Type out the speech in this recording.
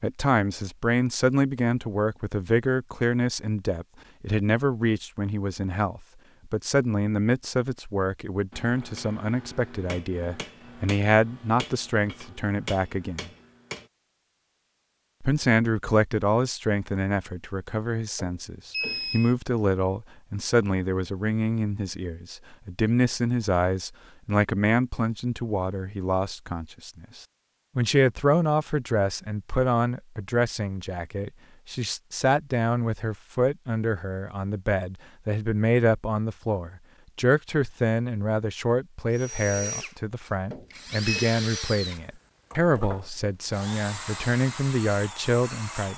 At times, his brain suddenly began to work with a vigor, clearness, and depth it had never reached when he was in health. But suddenly, in the midst of its work, it would turn to some unexpected idea, and he had not the strength to turn it back again. Prince Andrew collected all his strength in an effort to recover his senses. He moved a little, and suddenly there was a ringing in his ears, a dimness in his eyes, and like a man plunged into water, he lost consciousness. When she had thrown off her dress and put on a dressing jacket, she sat down with her foot under her on the bed that had been made up on the floor, jerked her thin and rather short plait of hair to the front, and began replaiting it. "Terrible," said Sonia, returning from the yard chilled and frightened.